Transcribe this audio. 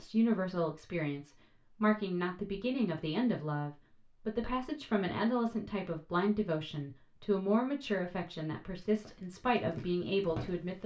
universal experience, marking not the beginning of the end of love, but the passage from an adolescent type of blind devotion to a more mature affection that persists in spite of being able to admit